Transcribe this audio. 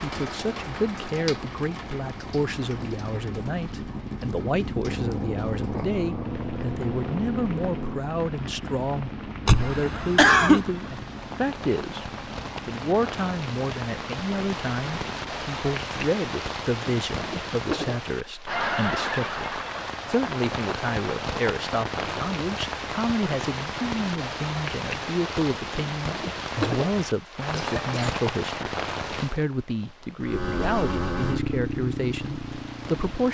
He took such good care of the great black horses of the hours of the night, and the white horses of the hours of the day, that they were never more proud and strong, nor their coats smoother. Fact is, in wartime more than at any other time, people dread the vision of the satirist and the skeptic. Certainly from the time of Aristotle onwards, comedy has again and again been a vehicle of opinion as well as of knowledge of natural history. Compared with the degree of reality in his characterization, the proportion